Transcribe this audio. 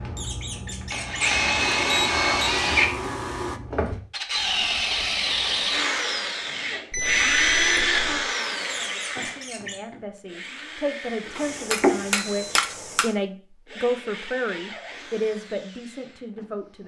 Bessie, take but a tenth of the time which, in a gopher prairie, it is but decent to devote to